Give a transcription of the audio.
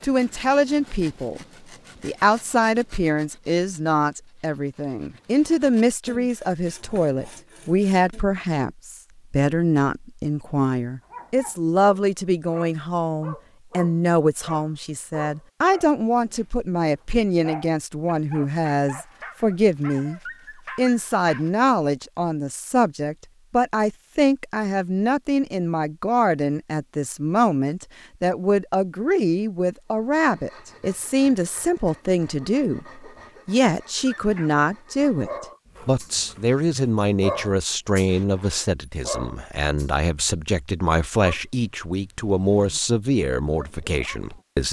To intelligent people, the outside appearance is not everything. Into the mysteries of his toilet, we had perhaps better not inquire. "It's lovely to be going home and know it's home," she said. "I don't want to put my opinion against one who has, forgive me, inside knowledge on the subject, but I think I have nothing in my garden at this moment that would agree with a rabbit." It seemed a simple thing to do, yet she could not do it. "But there is in my nature a strain of asceticism, and I have subjected my flesh each week to a more severe mortification.